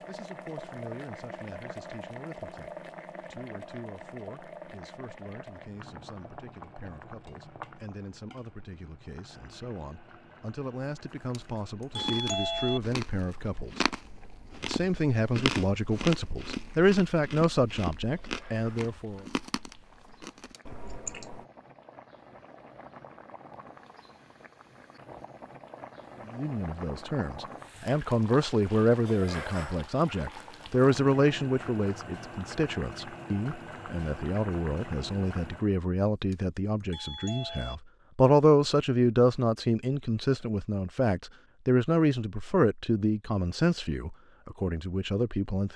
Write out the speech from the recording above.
This is of course familiar in such matters as teaching arithmetic. 2 and 2 are 4 is first learnt in the case of some particular pair of couples, and then in some other particular case, and so on, until at last it becomes possible to see that it is true of any pair of couples. The same thing happens with logical principles. There is in fact no such object, and therefore... union of those terms. And conversely, wherever there is a complex object, there is a relation which relates its constituents, and that the outer world has only that degree of reality that the objects of dreams have. But although such a view does not seem inconsistent with known facts, there is no reason to prefer it to the common sense view, according to which other people and